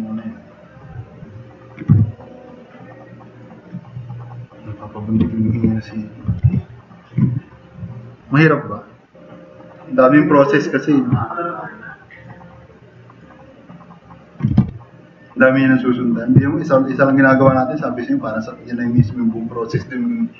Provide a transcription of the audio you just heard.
Napapabiling kasi. Mahirap ba? Daming process kasi. Dami niya nasusundan. Hindi yung isa lang ginagawa natin, sabi siya para sa yan lang mismo yung buong process din